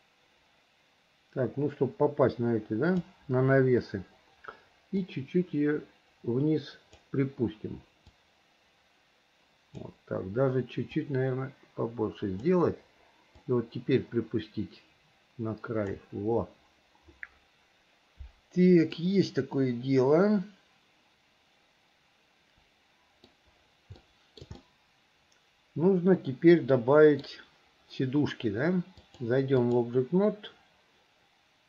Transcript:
Так, ну, чтобы попасть на эти, да, на навесы. И чуть-чуть ее вниз припустим. Вот так, даже чуть-чуть, наверное, побольше сделать. И вот теперь припустить на край. Во. Так, есть такое дело. Нужно теперь добавить сидушки, да? Зайдем в Object Mode.